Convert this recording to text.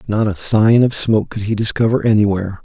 Not a sign of smoke could he discover anywhere.